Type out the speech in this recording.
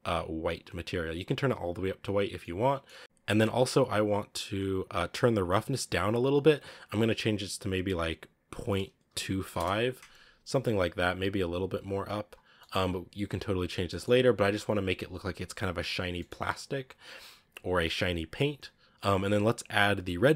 white material. You can turn it all the way up to white if you want. And then also I want to turn the roughness down a little bit. I'm going to change this to maybe like 0.25, something like that, maybe a little bit more up. But you can totally change this later, but I just want to make it look like it's kind of a shiny plastic or a shiny paint. And then let's add the red